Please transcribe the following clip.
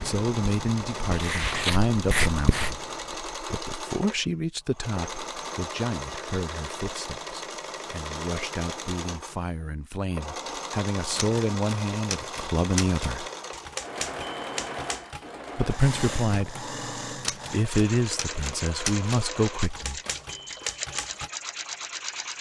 So the maiden departed and climbed up the mountain. But before she reached the top, the giant heard her footsteps, and rushed out breathing fire and flame, having a sword in one hand and a club in the other. But the prince replied, "If it is the princess, we must go quickly."